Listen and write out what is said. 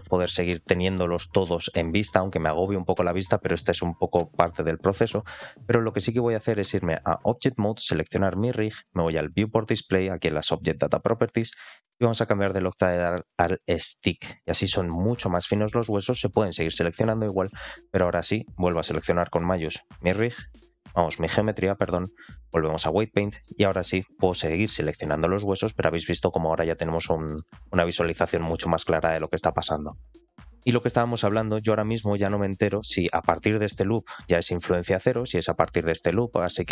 poder seguir teniéndolos todos en vista, aunque me agobie un poco la vista, pero esta es un poco parte del proceso. Pero lo que sí que voy a hacer es irme a Object Mode, seleccionar mi rig, me voy al Viewport Display, aquí en las Object Data Properties, y vamos a cambiar del Octaded al Stick. Y así son mucho más finos los huesos, se pueden seguir seleccionando igual, pero ahora sí, vuelvo a seleccionar con mayús mi rig, mi geometría, perdón, volvemos a Weight Paint y ahora sí puedo seguir seleccionando los huesos, pero habéis visto como ahora ya tenemos una visualización mucho más clara de lo que está pasando. Y lo que estábamos hablando, yo ahora mismo ya no me entero si a partir de este loop ya es influencia 0, si es a partir de este loop, así que